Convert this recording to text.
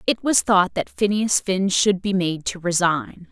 It was thought that Phineas Finn should be made to resign.